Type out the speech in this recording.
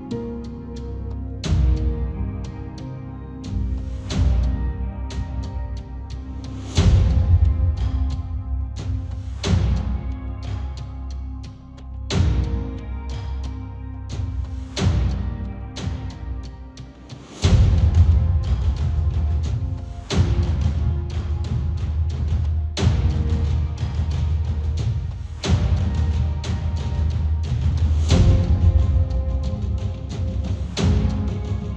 (no speech)